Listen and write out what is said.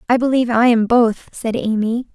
I believe I am both, said Amy.